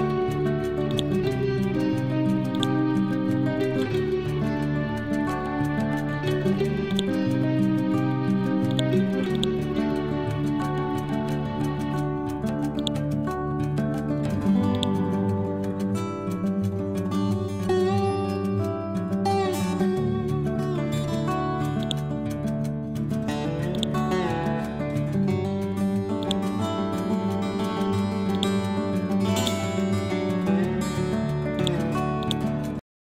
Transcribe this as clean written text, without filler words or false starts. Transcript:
(no speech)